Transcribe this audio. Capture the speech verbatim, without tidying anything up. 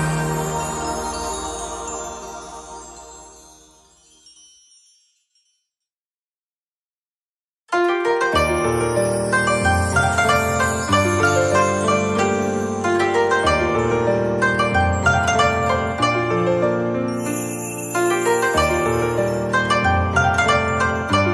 (no speech)